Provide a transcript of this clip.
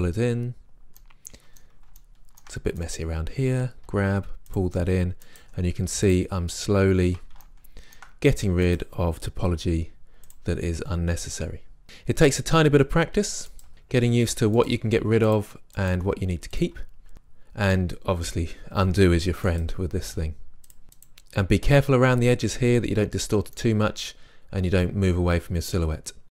it in. It's a bit messy around here. Grab, pull that in, and you can see I'm slowly getting rid of topology that is unnecessary. It takes a tiny bit of practice, getting used to what you can get rid of and what you need to keep. And obviously undo is your friend with this thing. And be careful around the edges here that you don't distort it too much and you don't move away from your silhouette.